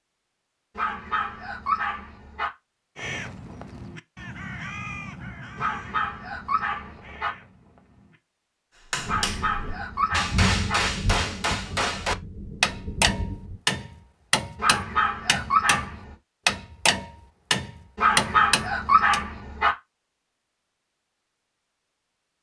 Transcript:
(no speech)